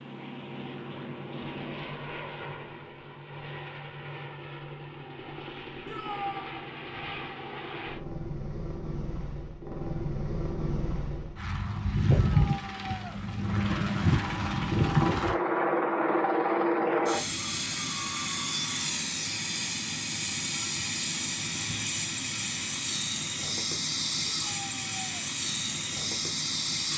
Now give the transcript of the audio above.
(no speech)